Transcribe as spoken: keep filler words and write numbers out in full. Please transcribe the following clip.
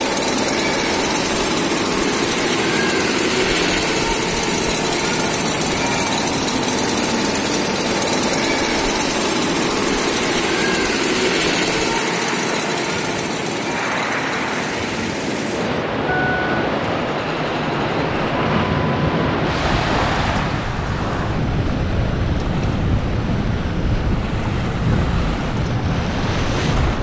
(no speech)